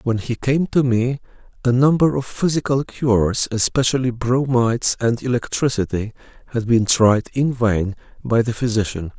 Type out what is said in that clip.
When he came to me, a number of physical cures, especially bromides and electricity, had been tried in vain by the physician.